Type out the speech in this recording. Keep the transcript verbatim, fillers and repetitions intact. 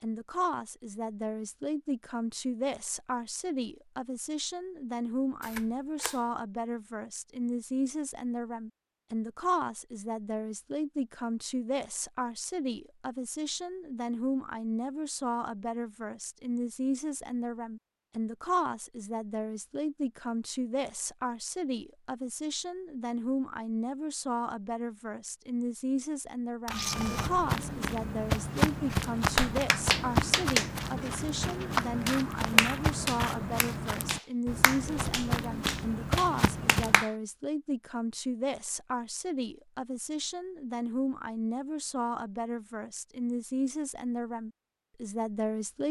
And the cause is that there is lately come to this, our city, a physician than whom I never saw a better versed in diseases and their remedies. And the cause is that there is lately come to this, our city, a physician than whom I never saw a better versed in diseases and their remedies. And the cause is that there is lately come to this, our city, a physician than whom I never saw a better versed in diseases and their remedies. And the cause is that there is lately come to this, our city, a physician than whom I never saw a better versed in diseases and their remedies. And the cause is that there is lately come to this, our city, a physician than whom I never saw a better versed in diseases and their remedies. Is that there is lately